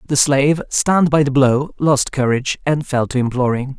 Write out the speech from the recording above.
The slave, stunned by the blow, lost courage and fell to imploring.